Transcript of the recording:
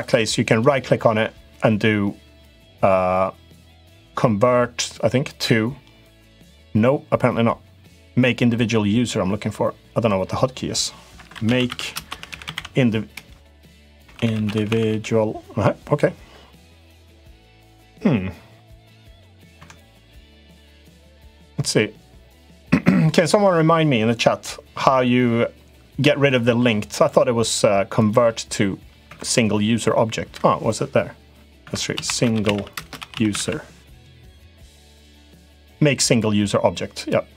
Okay, so you can right click on it and do convert, I think, to, no, apparently not. Make individual user I'm looking for. I don't know what the hotkey is. Make individual, okay. Let's see. Can someone remind me in the chat how you get rid of the linked? I thought it was convert to single user object. Oh, was it there? Let's see, single user. Make single user object, yeah.